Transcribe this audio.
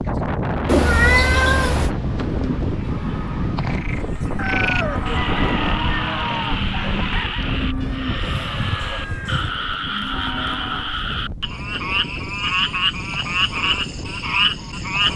(no speech)